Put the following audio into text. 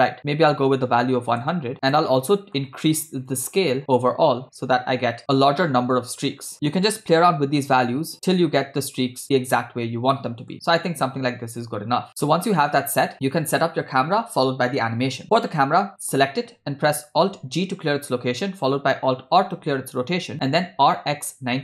right? Maybe I'll go with the value of 100, and I'll also increase the scale overall so that I get a larger number of streaks. You can just play around with these values till you get the streaks the exact way you want them to be. So I think something like this is good enough. So once you have that set, you can set up your camera followed by the animation. For the camera, select it and press Alt G to clear its location, followed by Alt R to clear its rotation, and then RX90